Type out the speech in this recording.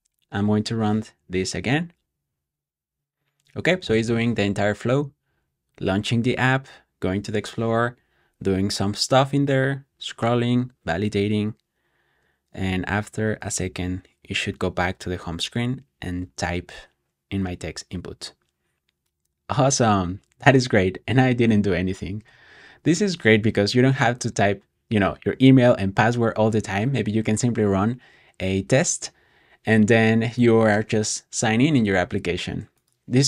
I'm going to run this again. Okay, so it's doing the entire flow, launching the app, going to the Explorer, doing some stuff in there, scrolling, validating, and after a second, it should go back to the home screen and type in my text input. Awesome, that is great, and I didn't do anything. This is great because you don't have to type, your email and password all the time. Maybe you can simply run a test and then you are just signing in your application. This